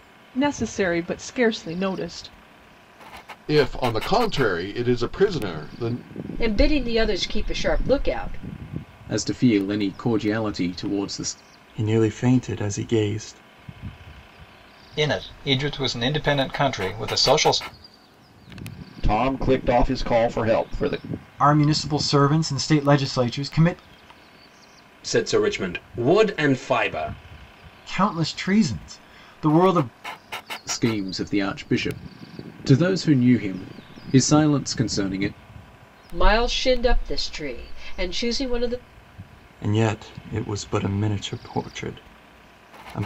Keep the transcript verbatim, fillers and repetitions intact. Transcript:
necessary but scarcely noticed. If, on the contrary, it is a prisoner, then... And bidding the others keep a sharp lookout. As to feel any cordiality towards this. He nearly fainted as he gazed. In it, Egypt was an independent country with a social... Tom clicked off his call for help for the... Our municipal servants and state legislatures commit... said Sir Richmond. Wood and fibre. Countless treasons. The world of... schemes of the Archbishop. To those who knew him, his silence concerning it... Miles shinned up this tree, and choosing one of the... And yet, it was but a miniature portrait.